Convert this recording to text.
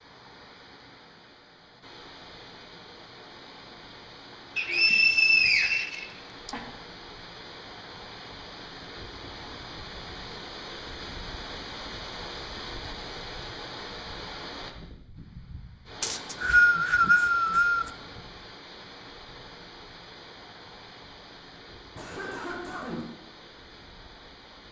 (no speech)